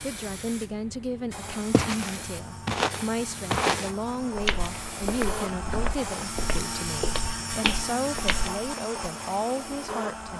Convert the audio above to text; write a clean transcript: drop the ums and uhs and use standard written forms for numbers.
The dragon began to give an account in detail. My strength is a long way off, and you cannot go thither, to me. And so has laid open all his heart to